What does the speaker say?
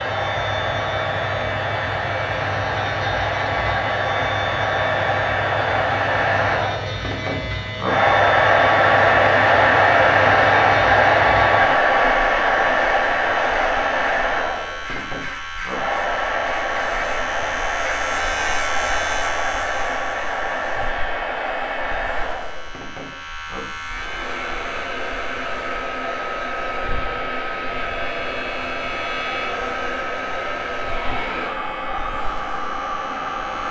(no speech)